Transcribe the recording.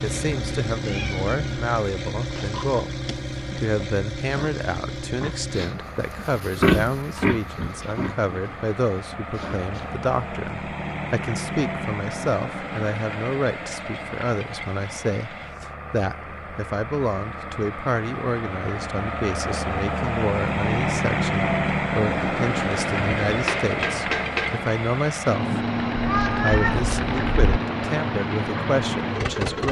It seems to have been more malleable than gold, to have been hammered out to an extent that covers boundless regions uncovered by those who proclaimed the doctrine. I can speak for myself, and I have no right to speak for others when I say that, if I belonged to a party organized on the basis of making war on any section or interest in the United States, if I know myself, I would instantly quit it, tampered with a question which has grown